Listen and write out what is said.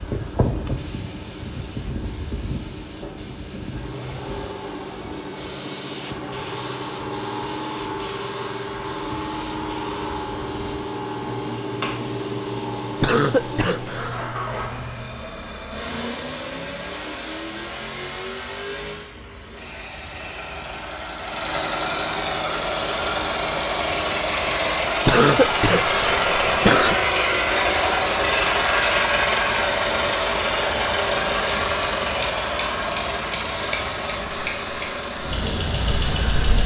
(no speech)